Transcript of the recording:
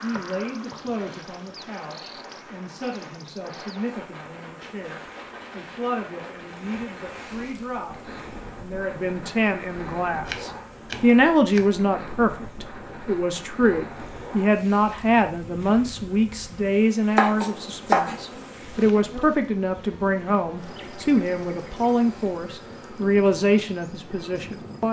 He laid the clothes upon the couch and settled himself significantly in the chair. He flooded it, and he needed but 3 drops, and there had been 10 in the glass. The analogy was not perfect. It was true. He had not had the months, weeks, days, and hours of suspense, but it was perfect enough to bring home to him with appalling force the realization of his position.